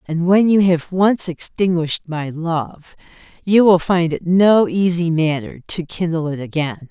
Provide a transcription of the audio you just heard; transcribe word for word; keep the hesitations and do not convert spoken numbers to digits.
And when you have once extinguished my love, you will find it no easy matter to kindle it again.